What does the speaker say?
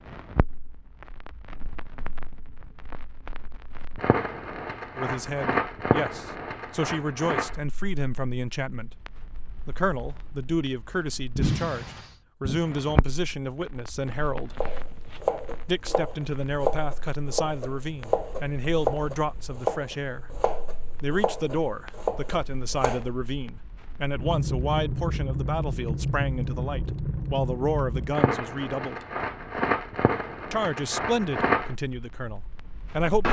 With his head, yes. So she rejoiced and freed him from the enchantment. The colonel, the duty of courtesy discharged, resumed his own position of witness and herald. Dick stepped into the narrow path cut in the side of the ravine, and inhaled more draughts of the fresh air. They reached the door, the cut in the side of the ravine, and at once a wide portion of the battlefield sprang into the light, while the roar of the guns was redoubled. "The charge is splendid," continued the colonel, "and I hope